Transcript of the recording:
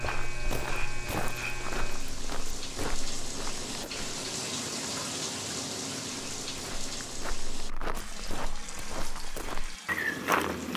(no speech)